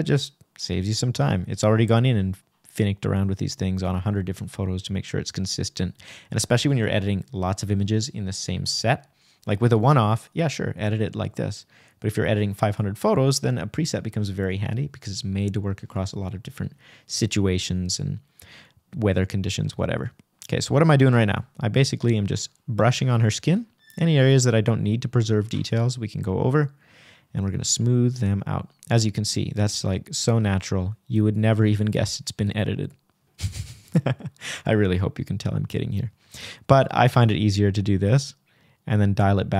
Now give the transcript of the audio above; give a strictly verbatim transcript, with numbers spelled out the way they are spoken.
It just saves you some time. It's already gone in and finicked around with these things on a hundred different photos to make sure it's consistent. And especially when you're editing lots of images in the same set, like with a one-off, yeah, sure, edit it like this. But if you're editing five hundred photos, then a preset becomes very handy because it's made to work across a lot of different situations and weather conditions, whatever. Okay, so what am I doing right now? I basically am just brushing on her skin. Any areas that I don't need to preserve details, we can go over. And we're going to smooth them out. As you can see, that's like so natural. You would never even guess it's been edited. I really hope you can tell I'm kidding here. But I find it easier to do this and then dial it back